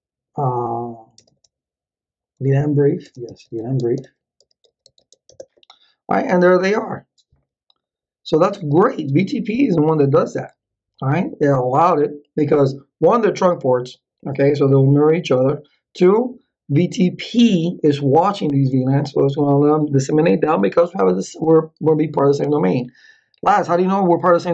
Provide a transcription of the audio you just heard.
VLAN brief, yes, VLAN brief. All right, and there they are. So that's great. BTP is the one that does that. All right, it allowed it because one, they're trunk ports, okay, so they'll mirror each other. Two, BTP is watching these VLANs, so it's going to let them disseminate down because we're going to be part of the same domain. Last, how do you know we're part of the same